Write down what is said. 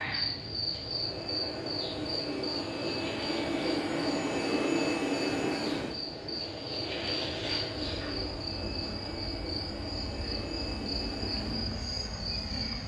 (no speech)